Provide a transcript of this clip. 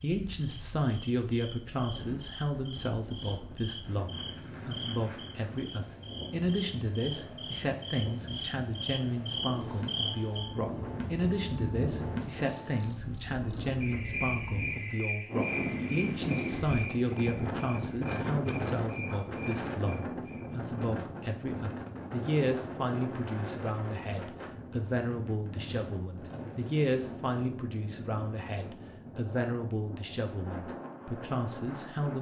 The ancient society of the upper classes held themselves above this law, as above every other. In addition to this, he set things which had the genuine sparkle of the old rock. The ancient society of the upper classes held themselves above this law, as above every other. The years finally produce around the head a venerable dishevelment. The classes held